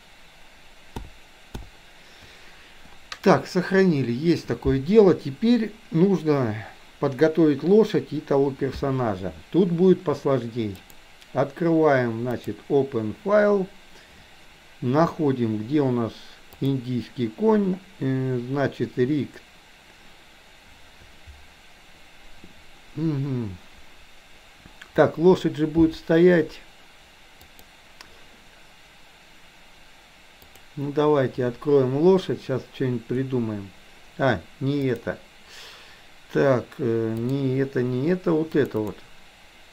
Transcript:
Так, сохранили. Есть такое дело. Теперь нужно подготовить лошадь и того персонажа. Тут будет посложнее. Открываем, значит, Open File. Находим, где у нас индийский конь. Значит, Рик. Так, лошадь же будет стоять. Ну, давайте откроем лошадь. Сейчас что-нибудь придумаем. А, не это. Так, не это, вот это вот.